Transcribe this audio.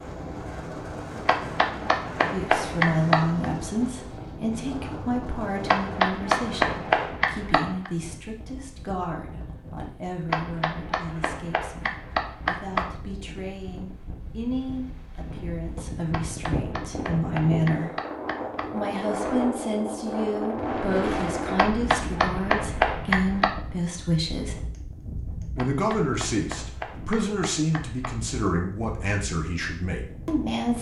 Thanks for my long absence, and take my part in the conversation, keeping the strictest guard on every word that escapes me, without betraying any appearance of restraint in my manner. My husband sends to you both his kindest regards and best wishes. When the governor ceased, the prisoner seemed to be considering what answer he should make. Man